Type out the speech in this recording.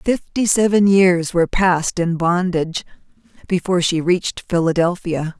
57 years were passed in bondage before she reached Philadelphia.